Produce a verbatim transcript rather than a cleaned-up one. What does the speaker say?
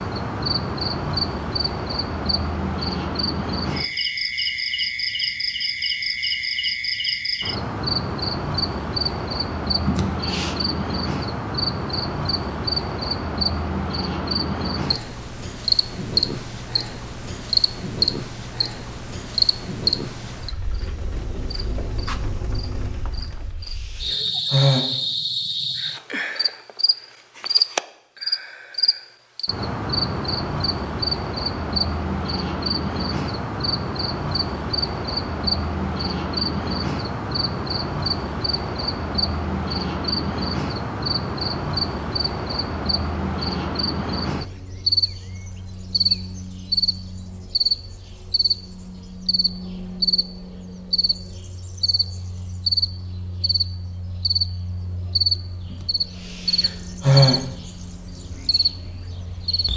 Ah.